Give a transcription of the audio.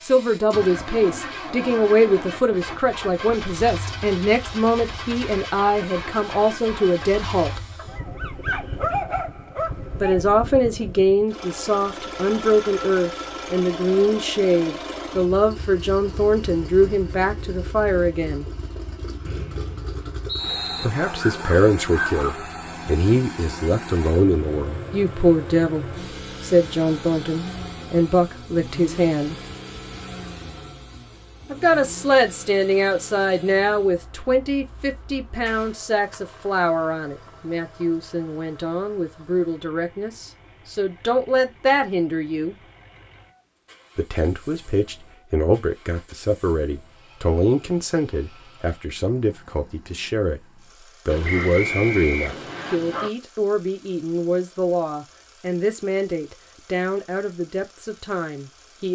Silver doubled his pace, digging away with the foot of his crutch like one possessed, and next moment he and I had come also to a dead halt. But as often as he gained the soft, unbroken earth and the green shade, the love for John Thornton drew him back to the fire again. Perhaps his parents were killed, and he is left alone in the world. "You poor devil," said John Thornton, and Buck licked his hand. "I've got a sled standing outside now with 20 50-pound sacks of flour on it," Matthewson went on with brutal directness. "So don't let that hinder you." The tent was pitched, and Ulbricht got the supper ready. Toline consented, after some difficulty, to share it, though he was hungry enough. Kill, eat, or be eaten was the law, and this mandate, down out of the depths of time, he